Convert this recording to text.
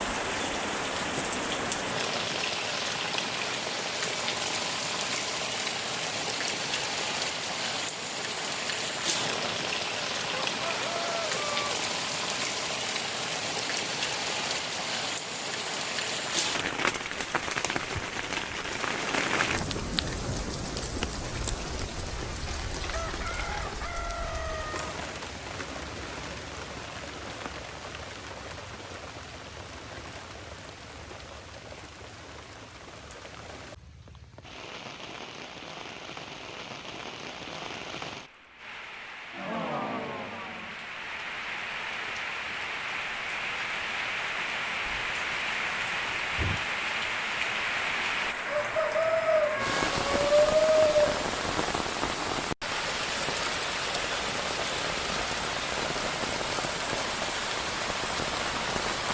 (no speech)